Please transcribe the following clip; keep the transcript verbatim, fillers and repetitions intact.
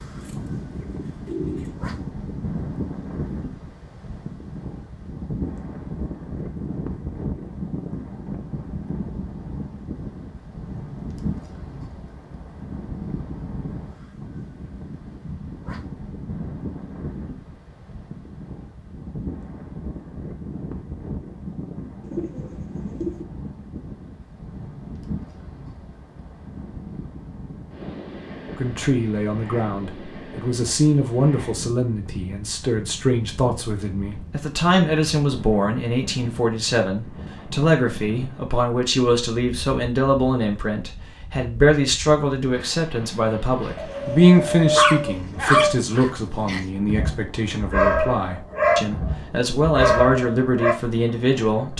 A tree lay on the ground. It was a scene of wonderful solemnity and stirred strange thoughts within me. At the time Edison was born, in eighteen forty-seven, telegraphy, upon which he was to leave so indelible an imprint, had barely struggled into acceptance by the public. Being finished speaking, he fixed his looks upon me in the expectation of a reply, as well as larger liberty for the individual